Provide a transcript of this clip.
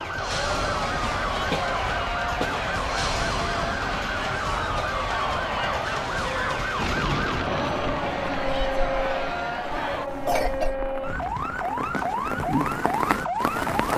(no speech)